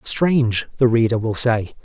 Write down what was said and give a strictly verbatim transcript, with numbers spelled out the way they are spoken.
Strange, the reader will say.